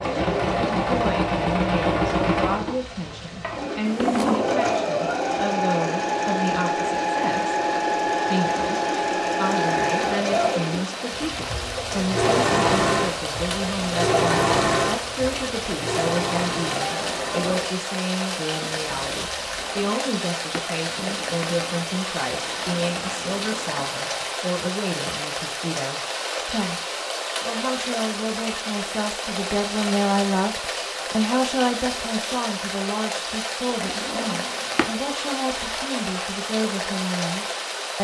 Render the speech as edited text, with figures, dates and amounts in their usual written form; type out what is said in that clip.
Avoid and draw the attention and lean in the direction of those of the opposite sex. Females are very understanding for people, and the sense of busy home that's proof of the piece that was done easy. It was the same day in reality. The only justification or difference in price being a silver salver or a waiting in a tuxedo. And how shall I devote myself to the dead one there I love? And how shall I deck my song to the large sweet soul that you found? And what shall I proclaim thee to the grave of him I love?